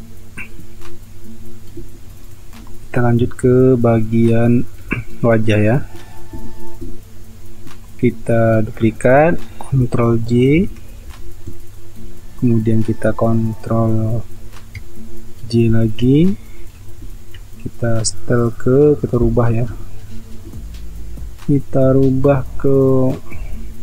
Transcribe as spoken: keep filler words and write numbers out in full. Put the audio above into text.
Kita lanjut ke bagian wajah ya. Kita duplikat, Ctrl J, kemudian kita Ctrl J lagi, kita setel ke, kita rubah ya, kita rubah ke